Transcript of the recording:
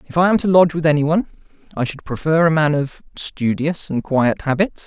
If I am to lodge with anyone, I should prefer a man of studious and quiet habits,